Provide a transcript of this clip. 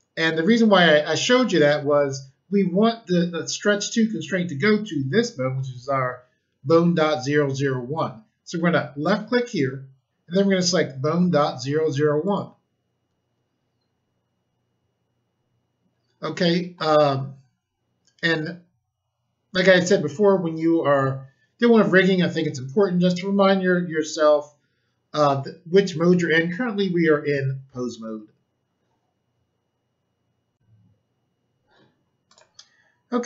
And the reason why I showed you that was we want the stretch 2 constraint to go to this bone, which is our bone.001. So we're going to left click here, and then we're going to select bone.001. Okay, and like I said before, when you are dealing with rigging, I think it's important just to remind yourself which mode you're in. Currently, we are in pose mode.